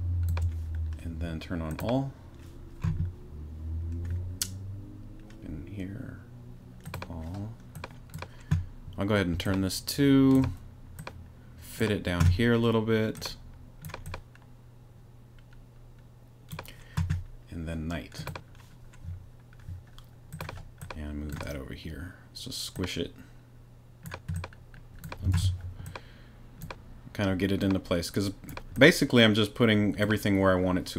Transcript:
and then turn on all. In here, all. I'll go ahead and turn this to, fit it down here a little bit, and then night. And move that over here. Let's just squish it. Oops. Kind of get it into place, because basically I'm just putting everything where I want it to